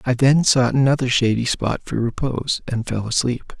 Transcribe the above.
I then sought another shady spot for repose and fell asleep.